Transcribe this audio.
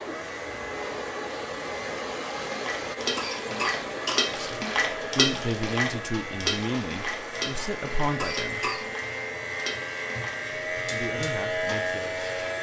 Whom they began to treat inhumanely, were set upon by them, and the other half made slaves.